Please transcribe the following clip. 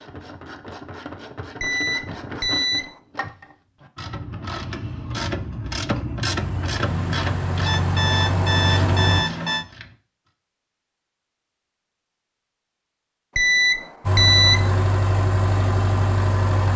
(no speech)